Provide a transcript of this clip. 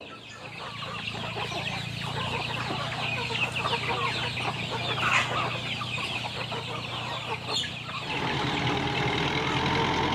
(no speech)